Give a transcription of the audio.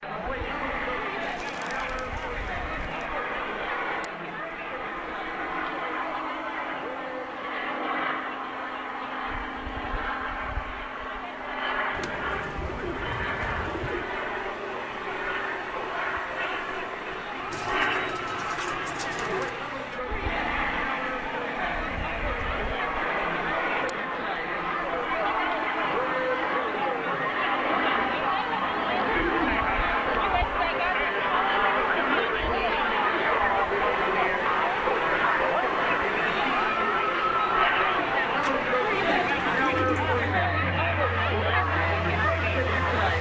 (no speech)